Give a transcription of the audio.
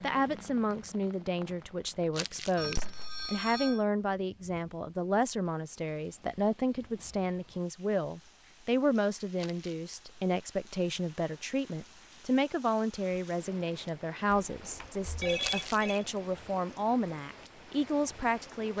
The abbots and monks knew the danger to which they were exposed, and having learned by the example of the lesser monasteries that nothing could withstand the king's will, they were most of them induced, in expectation of better treatment, to make a voluntary resignation of their houses. Existed a financial reform almanac. Eagles practically